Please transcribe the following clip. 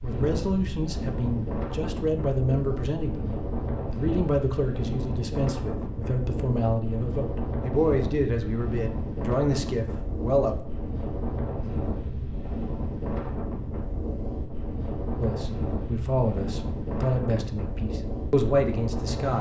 Where the resolutions have been just read by the member presenting them, the reading by the clerk is usually dispensed with, without the formality of a vote. We boys did as we were bid, drawing the skiff well up. Bliss, who had followed us, thought it best to make peace. It was white against the sky.